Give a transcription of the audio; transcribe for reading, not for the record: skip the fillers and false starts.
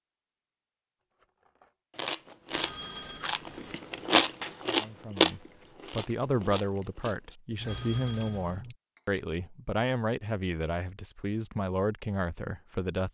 But the other brother will depart. Ye shall see him no more. Greatly, but I am right heavy that I have displeased my lord King Arthur, for the death